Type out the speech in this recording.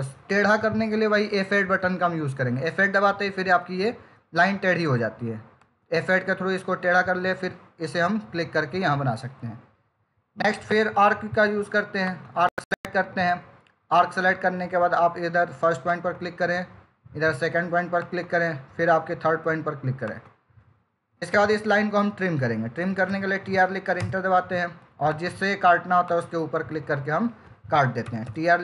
टेढ़ा करने के लिए भाई F8 बटन का हम यूज़ करेंगे। F8 दबाते ही फिर आपकी ये लाइन टेढ़ी हो जाती है। F8 के थ्रू इसको टेढ़ा कर ले, फिर इसे हम क्लिक करके यहाँ बना सकते हैं। नेक्स्ट फिर आर्क का यूज़ करते हैं। आर्क सेलेक्ट करते हैं। आर्क सेलेक्ट करने के बाद आप इधर फर्स्ट पॉइंट पर क्लिक करें, इधर सेकंड पॉइंट पर क्लिक करें, फिर आपके थर्ड पॉइंट पर क्लिक करें। इसके बाद इस लाइन को हम ट्रिम करेंगे। ट्रिम करने के लिए TR लिख कर इंटर दबाते हैं और जिससे काटना होता है उसके ऊपर क्लिक करके हम काट देते हैं। TR